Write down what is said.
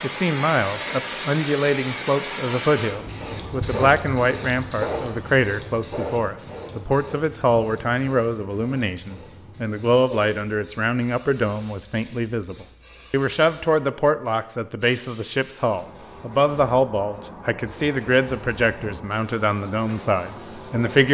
It seemed miles up undulating slopes of the foothills, with the black and white ramparts of the crater close before us. The ports of its hull were tiny rows of illumination, and the glow of light under its rounding upper dome was faintly visible. We were shoved toward the port locks at the base of the ship's hull. Above the hull bulge, I could see the grids of projectors mounted on the dome side, and the figure